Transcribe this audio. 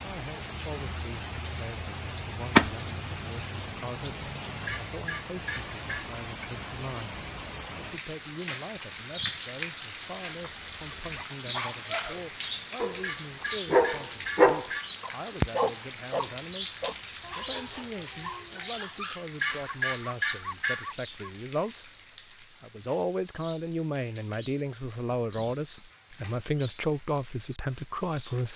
I have probably said to one of them before she departed, "I so impatiently desire to take command, but to take a human life at the necessary is far less compunction than that of a poor, unreasoning, irresponsible brute. I was ever a good hand with animals, for their inspiration, as well as because it brought more lasting and satisfactory results. I was always kind and humane in my dealings with the lower orders," and my fingers choked off his attempt to cry for a